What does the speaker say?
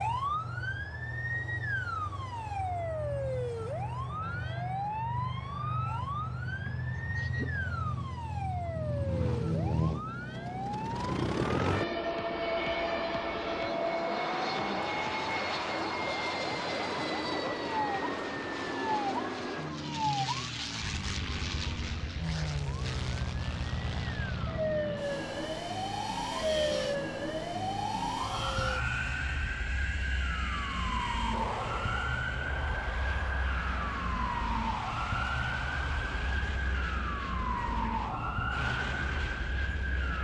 (no speech)